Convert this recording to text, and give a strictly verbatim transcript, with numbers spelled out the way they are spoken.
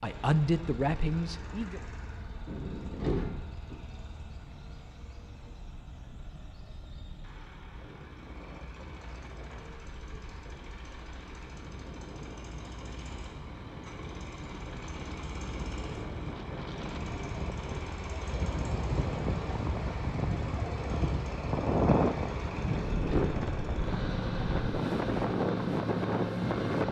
I undid the wrappings.